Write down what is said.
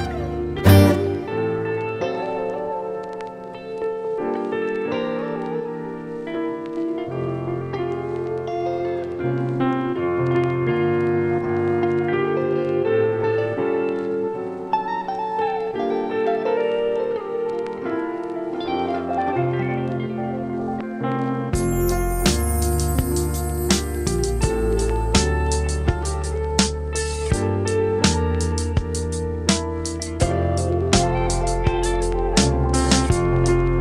(no speech)